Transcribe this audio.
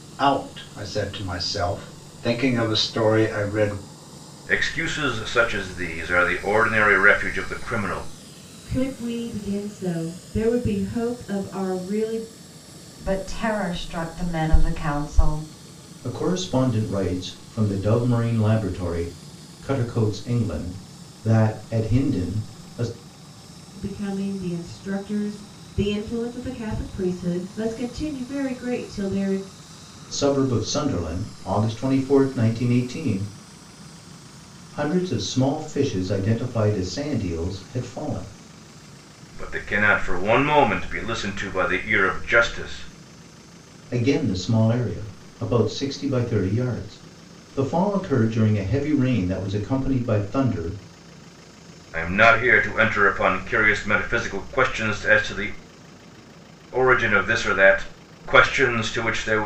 Out, I said to myself, thinking of a story I read. Excuses such as these are the ordinary refuge of the criminal. Could we begin so, there would be hope of our really... But terror struck the men of the council. A correspondent writes from the Dove Marine Laboratory, Cuttercoats, England, that at Hindon, becoming the instructors, the influence of the Catholic priesthood must continue very great till there is... Suburb of Sunderland, August 24, 1918. Hundreds of small fishes identified as sand eels had fallen. But they cannot for one moment be listened to by the ear of justice. Again the small area, about 60 by 30 yards. The fall occurred during a heavy rain that was accompanied by thunder. I am not here to enter upon curious metaphysical questions as to the origin of this or that, questions to which there